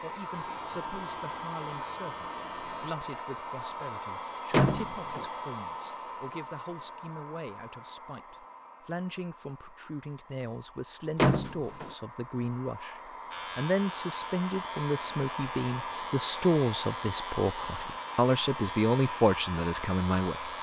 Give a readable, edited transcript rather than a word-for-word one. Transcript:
or even suppose the hireling servant, glutted with prosperity, should tip off his coins, or give the whole scheme away out of spite, flanging from protruding nails were slender stalks of the green rush, and then suspended from the smoky beam the stores of this poor cottage. Scholarship is the only fortune that has come in my way.